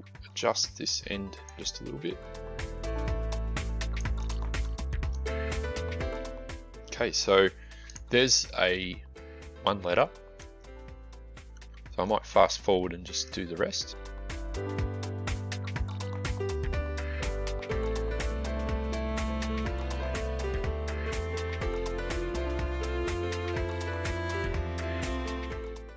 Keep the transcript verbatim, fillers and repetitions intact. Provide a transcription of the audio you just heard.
adjust this end just a little bit. Okay, so there's a one letter. So I might fast forward and just do the rest.